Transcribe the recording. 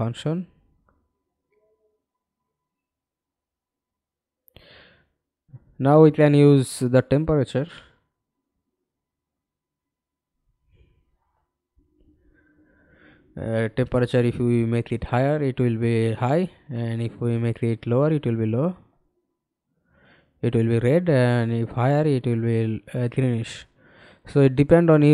function. Now we can use the temperature. Temperature, if we make it higher, it will be high, and if we make it lower, it will be low. It will be red, and if higher, it will be greenish. So it depends on